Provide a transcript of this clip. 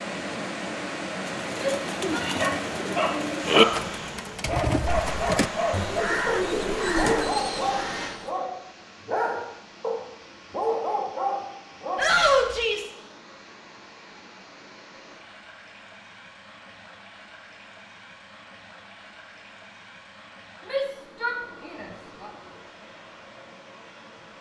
(no speech)